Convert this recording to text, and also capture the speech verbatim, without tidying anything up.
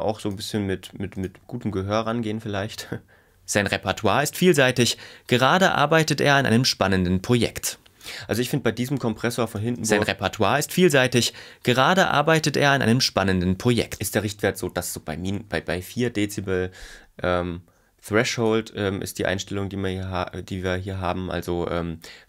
auch so ein bisschen mit, mit, mit gutem Gehör rangehen vielleicht. Sein Repertoire ist vielseitig, gerade arbeitet er an einem spannenden Projekt. Also ich finde bei diesem Kompressor von hinten... Sein Repertoire ist vielseitig, gerade arbeitet er an einem spannenden Projekt. Ist der Richtwert so, dass so bei, bei, bei vier Dezibel ähm, Threshold ähm, ist die Einstellung, die wir hier, die wir hier haben. Also ähm,